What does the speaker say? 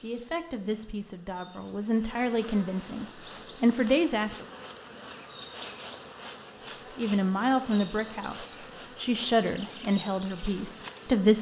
The effect of this piece of dobro was entirely convincing, and for days after, even a mile from the brick house, she shuddered and held her peace.